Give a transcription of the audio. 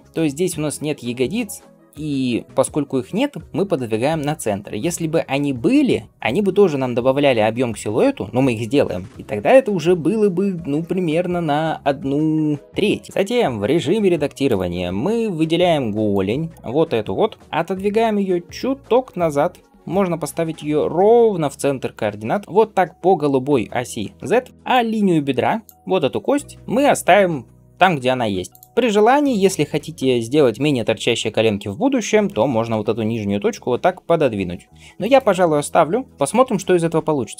То есть здесь у нас нет ягодиц, и поскольку их нет, мы пододвигаем на центр. Если бы они были, они бы тоже нам добавляли объем к силуэту, но мы их сделаем. И тогда это уже было бы, ну, примерно на 1/3. Затем в режиме редактирования мы выделяем голень, вот эту вот, отодвигаем ее чуток назад. Можно поставить ее ровно в центр координат, вот так по голубой оси Z, а линию бедра, вот эту кость, мы оставим там, где она есть. При желании, если хотите сделать менее торчащие коленки в будущем, то можно вот эту нижнюю точку вот так пододвинуть. Но я, пожалуй, оставлю, посмотрим, что из этого получится.